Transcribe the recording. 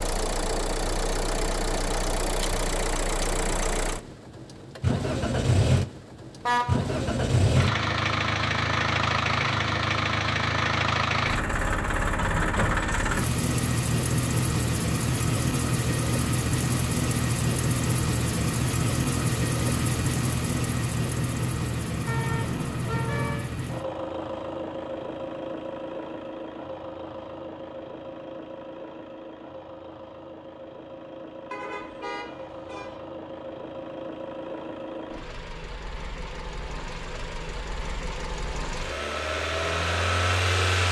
(no speech)